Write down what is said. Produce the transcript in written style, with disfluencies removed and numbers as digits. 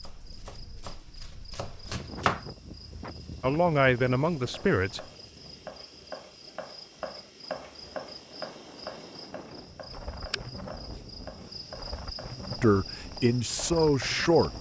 How long I have been among the spirits. In so short